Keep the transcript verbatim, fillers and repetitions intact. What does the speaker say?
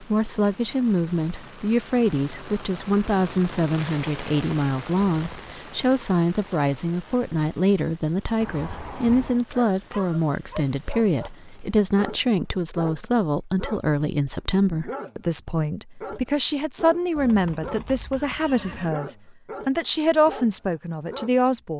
More sluggish in movement, the Euphrates, which is one thousand seven hundred eighty miles long, shows signs of rising a fortnight later than the Tigris, and is in flood for a more extended period. It does not shrink to its lowest level until early in September. At this point, because she had suddenly remembered that this was a habit of hers, and that she had often spoken of it to the Osbornes.